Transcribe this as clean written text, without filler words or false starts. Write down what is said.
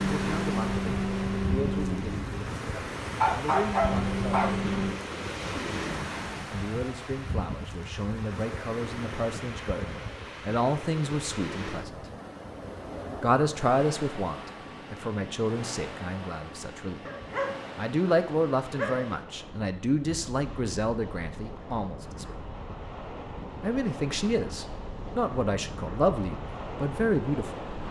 The early spring flowers were showing their bright colors in the parsonage garden, and all things were sweet and pleasant. God has tried us with want, and for my children's sake I am glad of such relief. I do like Lord Lufton very much, and I do dislike Griselda Grantley almost as well. I really think she is, not what I should call lovely, but very beautiful.